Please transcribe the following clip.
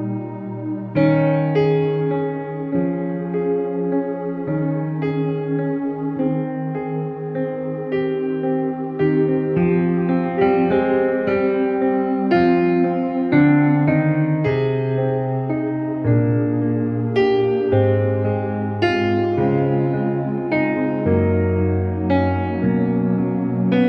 (no speech)